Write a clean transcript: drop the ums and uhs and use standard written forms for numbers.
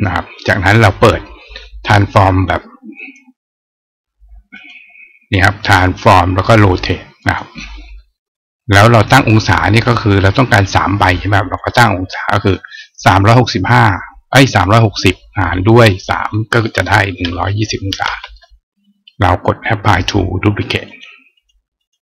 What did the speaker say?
นะครับจากนั้นเราเปิด transform แบบนี่ครับ transform แล้วก็ rotate นะครับแล้วเราตั้งองศานี่ก็คือเราต้องการ3ใบใช่ไหมเราก็ตั้งองศาก็คือ360หารด้วย3ก็จะได้120องศาเรากด apply to duplicate